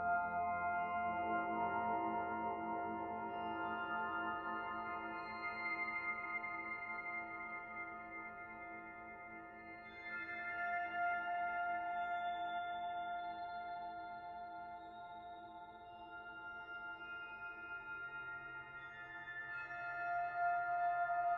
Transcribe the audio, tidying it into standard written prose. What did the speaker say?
(no speech)